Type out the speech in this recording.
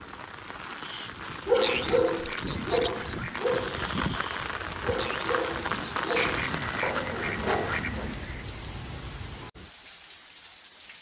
(no speech)